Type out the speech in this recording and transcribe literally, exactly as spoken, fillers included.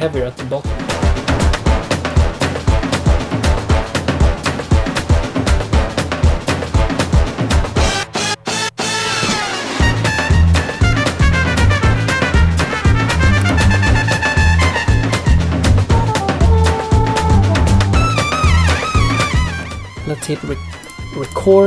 heavier at the bottom. Let's hit rec record.